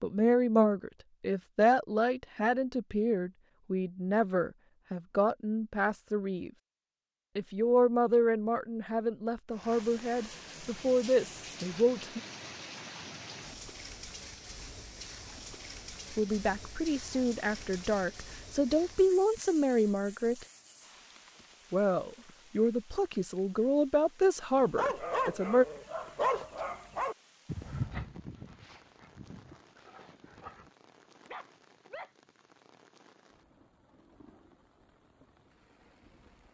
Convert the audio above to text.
But Mary Margaret, if that light hadn't appeared, we'd never have gotten past the reef. If your mother and Martin haven't left the Harbour Head before this, they won't. We'll be back pretty soon after dark, so don't be lonesome, Mary Margaret. Well, you're the pluckiest little girl about this harbor. It's a